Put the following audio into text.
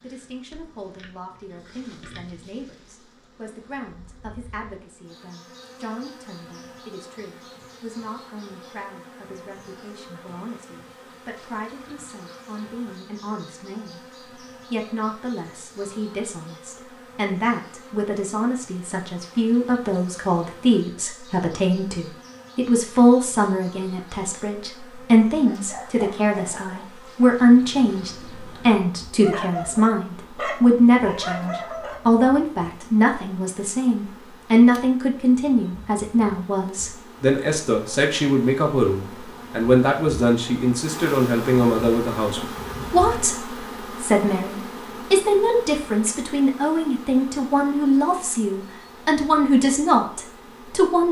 The distinction of holding loftier opinions than his neighbors was the ground of his advocacy of them. John Turnbull, it is true, was not only proud of his reputation for honesty, but prided himself on being an honest man. Yet not the less was he dishonest, and that with a dishonesty such as few of those called thieves have attained to. It was full summer again at Testbridge, and things, to the careless eye, were unchanged, and, to the careless mind, would never change, although in fact nothing was the same, and nothing could continue as it now was. Then Esther said she would make up her room, and when that was done she insisted on helping her mother with the housework. "What?" said Mary. "Is there no difference between owing a thing to one who loves you and one who does not? To one